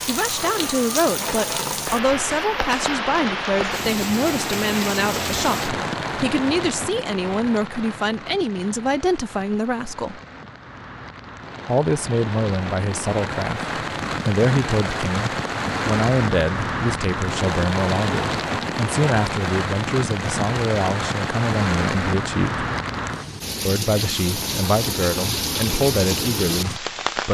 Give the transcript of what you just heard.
He rushed out into the road, but although several passers-by declared that they had noticed a man run out of the shop, he could neither see anyone nor could he find any means of identifying the rascal. All this made Merlin by his subtle craft, and there he told the king, "When I am dead, these tapers shall burn no longer." And soon after, the adventures of the Song Royale shall come along me and be achieved. Lured by the sheath and by the girdle, and pulled at it eagerly,